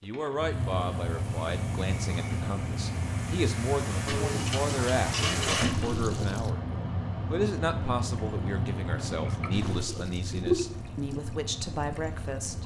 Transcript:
"You are right, Bob," I replied, glancing at the compass. "He is more than a quarter farther aft in a quarter of an hour. But is it not possible that we are giving ourselves needless uneasiness?" "Me with which to buy breakfast."